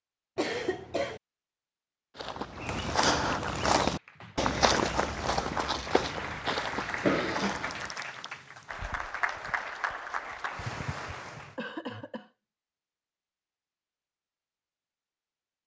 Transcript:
(no speech)